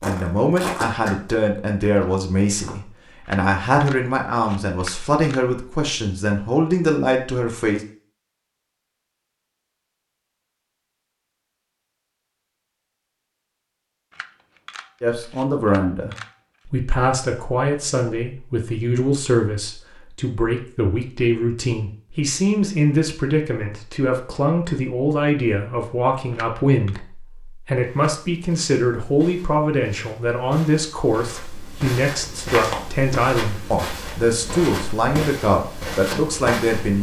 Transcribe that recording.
And the moment I had it turned, and there was Maisie. And I had her in my arms and was flooding her with questions, then holding the light to her face. Steps on the veranda. We passed a quiet Sunday with the usual service to break the weekday routine. He seems in this predicament to have clung to the old idea of walking upwind, and it must be considered wholly providential that on this course he next struck Tent Island. Oh, there's stools lying in the car that looks like they've been